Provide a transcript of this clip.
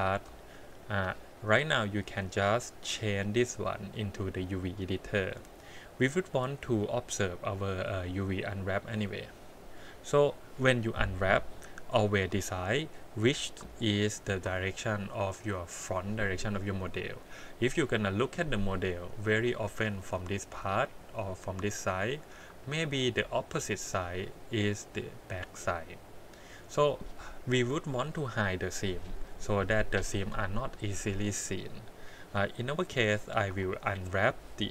but right now you can just change this one into the UV editor. We would want to observe our UV unwrap anyway. So when you unwrap, always decide which is the direction of your front direction of your model. If you're gonna look at the model very often from this part or from this side, maybe the opposite side is the back side. So we would want to hide the seam so that the seam are not easily seen. In our case, I will unwrap the